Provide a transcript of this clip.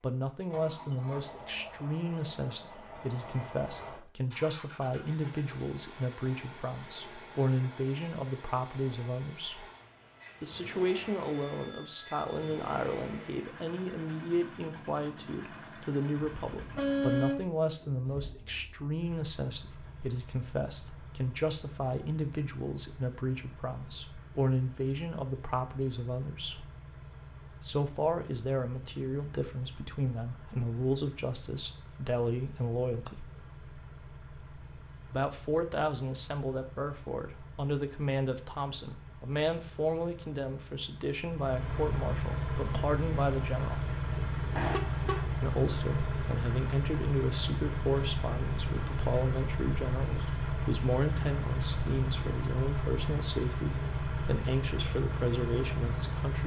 but nothing less than the most extreme necessity, it is confessed, can justify individuals in a breach of promise, or an invasion of the properties of others. The situation alone of Scotland and Ireland gave any immediate inquietude to the new republic, but nothing less than the most extreme necessity, it is confessed, can justify individuals in a breach of promise, or an invasion of the properties of others. So far is there a material difference between them in the rules of justice, fidelity, and loyalty. About 4,000 assembled at Burford under the command of Thompson, a man formerly condemned for sedition by a court-martial, but pardoned by the general. In Ulster, and having entered into a secret correspondence with the parliamentary generals, was more intent on schemes for his own personal safety than anxious for the preservation of his country